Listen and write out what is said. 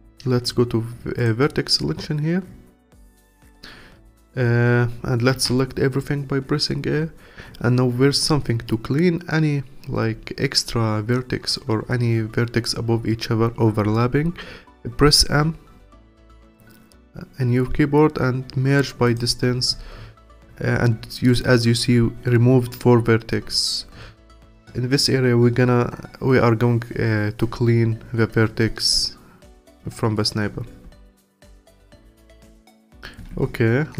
Let's go to vertex selection here. And let's select everything by pressing A. And now there's something to clean any like extra vertex or any vertex above each other overlapping. Press M in your keyboard and merge by distance, and use, as you see, removed 4 vertex. In this area we are going to clean the vertex from the sniper. Okay,